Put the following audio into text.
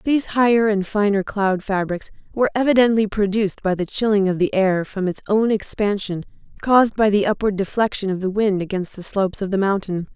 These higher and finer cloud fabrics were evidently produced by the chilling of the air from its own expansion, caused by the upward deflection of the wind against the slopes of the mountain.